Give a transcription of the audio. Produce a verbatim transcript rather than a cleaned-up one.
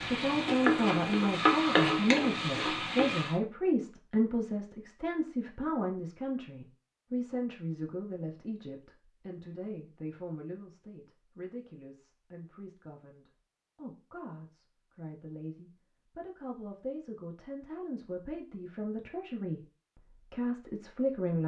The Dalai Lama and my father Melchior was a high priest and possessed extensive power in this country. Three centuries ago they left Egypt, and today they form a little state, ridiculous and priest-governed. "Oh, gods!" cried the lady, "but a couple of days ago ten talents were paid thee from the treasury." Cast its flickering